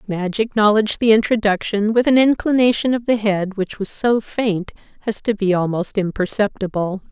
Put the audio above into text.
Madge acknowledged the introduction with an inclination of the head which was so faint as to be almost imperceptible.